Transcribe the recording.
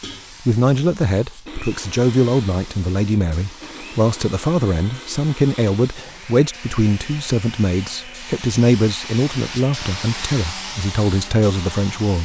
with Nigel at the head, betwixt the jovial old knight and the Lady Mary, whilst at the farther end Samkin Aylward, wedged between two servant maids, kept his neighbours in alternate laughter and terror as he told his tales of the French wars.